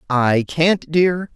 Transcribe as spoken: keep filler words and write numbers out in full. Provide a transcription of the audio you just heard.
I can't, dear.